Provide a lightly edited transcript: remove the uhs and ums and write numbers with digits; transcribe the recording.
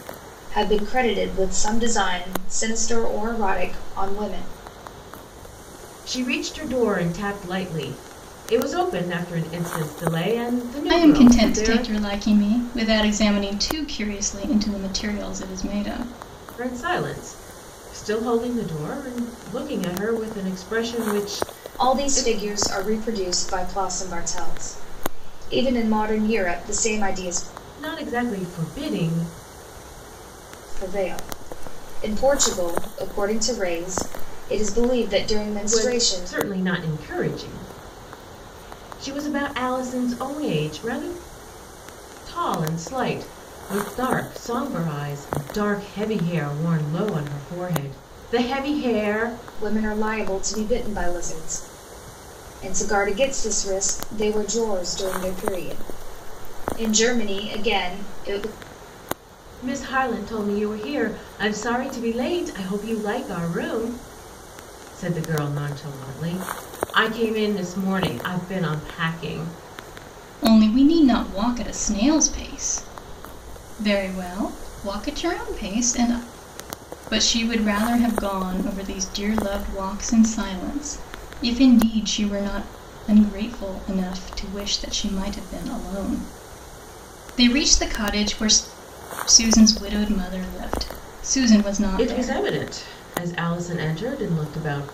have been credited with some design, sinister or erotic, on women. She reached her door and tapped lightly. It was open after an instant's delay, and the new I am content to take your liking me, without examining too curiously into the materials it is made of. Her in silence, still holding the door and looking at her with an expression which... All these figures are reproduced by Ploss and Bartels. Even in modern Europe, the same ideas... Not exactly forbidding... prevail. In Portugal, according to Reis, it is believed that during menstruation... certainly not encouraging. She was about Allison's own age, rather tall and slight, with dark, somber eyes and dark, heavy hair worn low on her forehead. The heavy hair... Women are liable to be bitten by lizards, and to guard against this risk, they wear drawers during their period. In Germany, again, Miss Harland told me you were here. I'm sorry to be late. I hope you like our room, said the girl nonchalantly. I came in this morning. I've been unpacking. Only we need not walk at a snail's pace. Very well. Walk at your own pace, and... But she would rather have gone over these dear-loved walks in silence, if indeed she were not ungrateful enough to wish that she might have been alone. They reached the cottage where Susan's widowed mother lived. Susan was not there. It was evident, as Allison entered and looked about